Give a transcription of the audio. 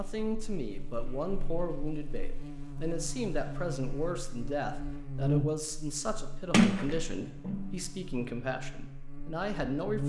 nothing to me but one poor wounded babe, and it seemed at present worse than death, that it was in such a pitiful condition, bespeaking compassion, and I had no